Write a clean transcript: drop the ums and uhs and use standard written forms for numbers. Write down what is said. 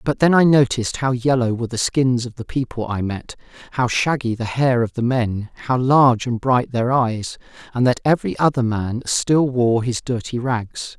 But then I noticed how yellow were the skins of the people I met, how shaggy the hair of the men, how large and bright their eyes, and that every other man still wore his dirty rags.